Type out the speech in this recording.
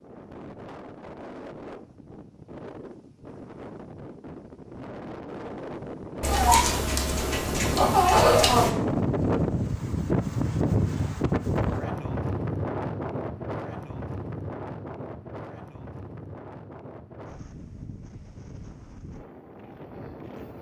(no speech)